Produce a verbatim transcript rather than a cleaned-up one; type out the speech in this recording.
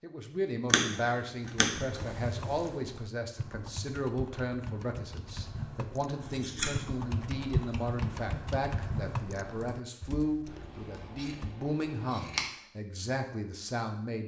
It was really most embarrassing to a press that has always possessed a considerable turn for reticence, that wanted things personal indeed in the modern fact fact that the apparatus flew with a deep booming hum, exactly the sound made